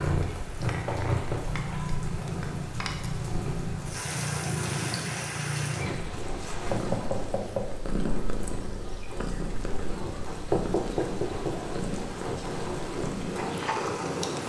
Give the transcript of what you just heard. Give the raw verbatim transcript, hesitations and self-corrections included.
(no speech)